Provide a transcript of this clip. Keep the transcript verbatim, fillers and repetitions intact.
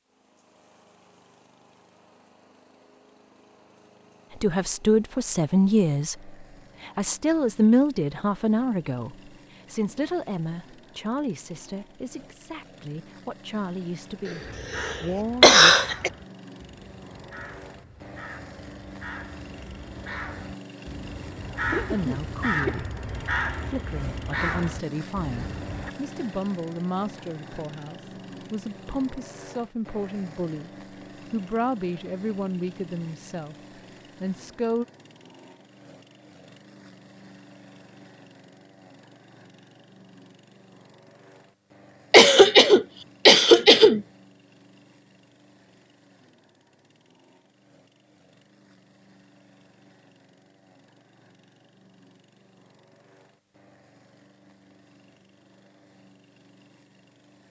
To have stood for seven years, as still as the mill did half an hour ago, since little Emma, Charlie's sister, is exactly what Charlie used to be. Warm, and now cool, flickering like an unsteady fire. Mister Bumble, the master of the poorhouse, was a pompous, self-important bully who browbeat everyone weaker than himself and scolded